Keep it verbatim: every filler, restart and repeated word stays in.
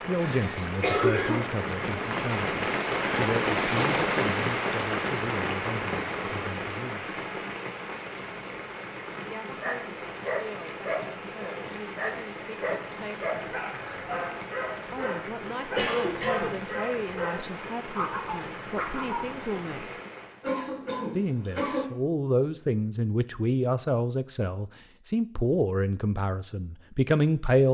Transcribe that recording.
The old gentleman was the first to recover a decent character, although it was plain to see that he struggled severely with intellect to prevent his loss. The other halted to feel whether he heard who the giggling figure chased him. "Oh, what nicer old home than Harry and I shall have!" he exclaimed. "What pretty things we'll make!" Being this, all those things in which we ourselves excel seem poor in comparison, becoming pale